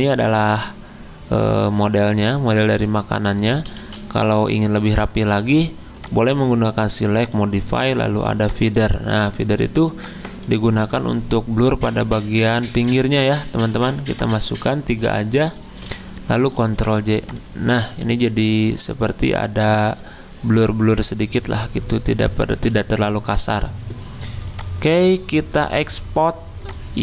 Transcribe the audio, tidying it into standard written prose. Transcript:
Ini adalah modelnya, model dari makanannya. Kalau ingin lebih rapi lagi, boleh menggunakan select, modify, lalu ada feeder. Nah, feeder itu digunakan untuk blur pada bagian pinggirnya ya teman-teman. Kita masukkan 3 aja, lalu Ctrl J. Nah, ini jadi seperti ada blur-blur sedikit lah gitu, tidak terlalu kasar. Oke, kita export